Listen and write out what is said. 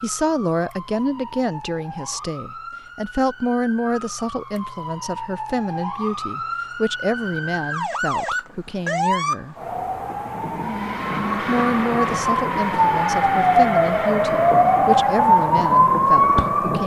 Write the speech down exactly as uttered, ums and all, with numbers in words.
He saw Laura again and again during his stay, and felt more and more the subtle influence of her feminine beauty, which every man felt who came near her. More and more the subtle influence of her feminine beauty, which every man felt